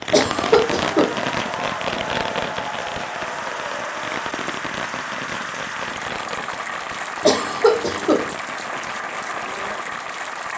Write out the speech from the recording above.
(no speech)